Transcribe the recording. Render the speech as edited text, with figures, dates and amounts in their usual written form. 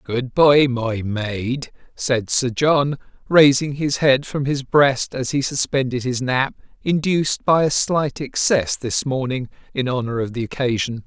"Good boy, my maid," said Sir John, raising his head from his breast as he suspended his nap, induced by a slight excess this morning in honour of the occasion.